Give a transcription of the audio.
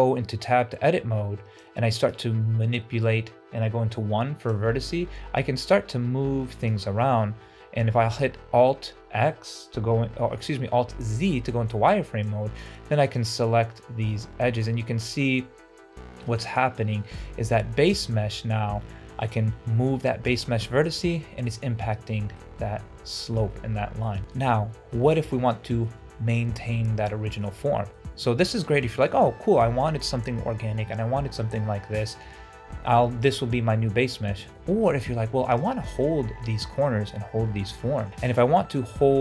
go into tab to edit mode and I start to manipulate and I go into 1 for vertice, I can start to move things around. And if I hit Alt X to go in, or excuse me, Alt Z to go into wireframe mode, then I can select these edges, and you can see what's happening is that base mesh now, I can move that base mesh vertice and it's impacting that slope in that line. Now, what if we want to maintain that original form? So this is great if you're like, oh cool, I wanted something organic and I wanted something like this. This will be my new base mesh. Or if you're like, well, I want to hold these corners and hold these forms. And if I want to hold